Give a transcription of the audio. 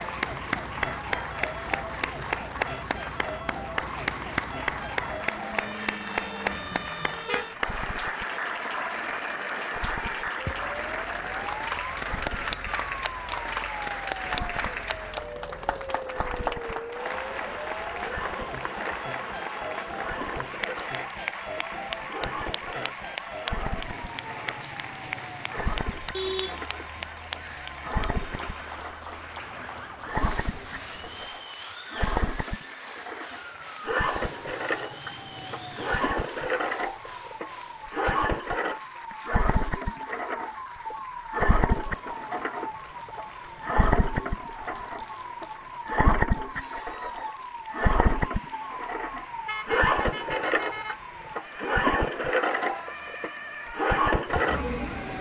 (no speech)